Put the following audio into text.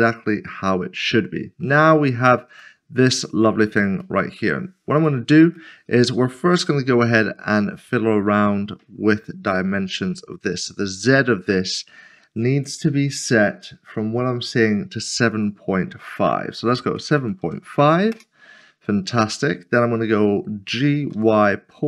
exactly how it should be. Now we have this lovely thing right here. What I'm going to do is we're first going to go ahead and fiddle around with dimensions of this. So the Z of this needs to be set from what I'm seeing to 7.5. So let's go 7.5. Fantastic. Then I'm going to go GY